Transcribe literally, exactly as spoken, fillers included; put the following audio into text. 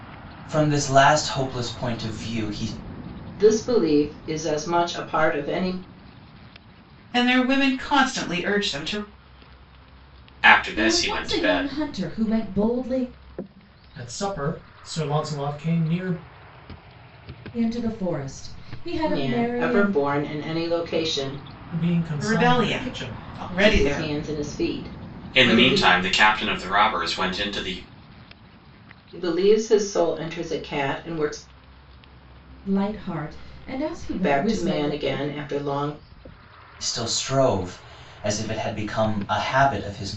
From this last hopeless point of view, he... This belief is as much a part of any... And their women constantly urge them to... After this, he went to bed. There was once a young hunter who went boldly... At supper, Sir Launcelot came near... into the forest. He had a man merry... ever born in any location... being rebellion. In the kitchen. Already there. His hands and his feet. In the meantime, the captain of the robbers went into the... He believes his soul enters a cat and works... light heart, and as he back to man again after long... Still strove, as if it had become a habit of his